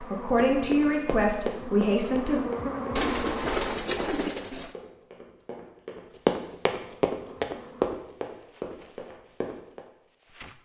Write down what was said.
According to your request, we hasten to...